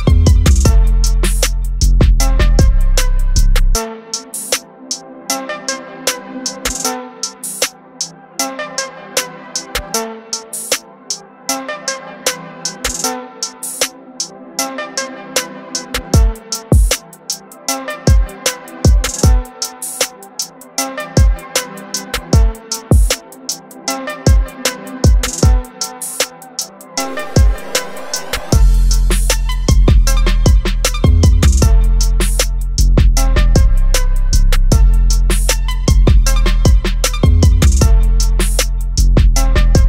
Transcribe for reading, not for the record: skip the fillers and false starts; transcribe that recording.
(no speech)